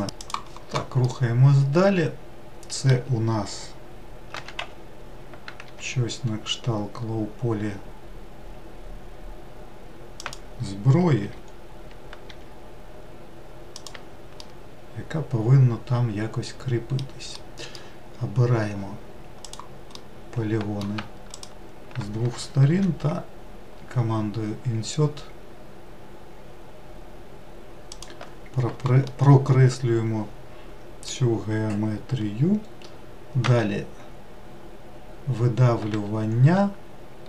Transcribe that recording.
Так, рухаємось далі. Це у нас щось на кшталт лоу-полі зброї, яка повинна там якось кріпитись. Обираємо полігони з двох сторін та командою Insert прокреслюємо цю геометрію. Далі видавлювання